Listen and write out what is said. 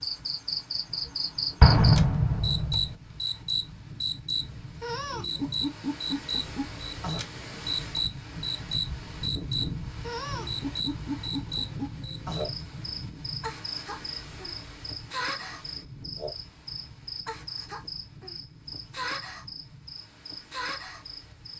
(no speech)